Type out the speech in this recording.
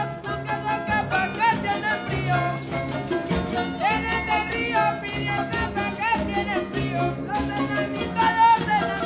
(no speech)